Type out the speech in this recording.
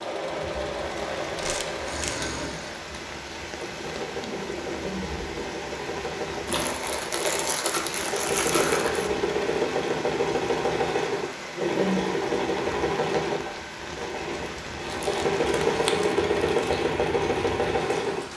(no speech)